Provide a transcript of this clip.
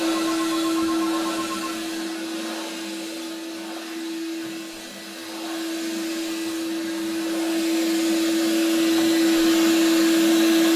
(no speech)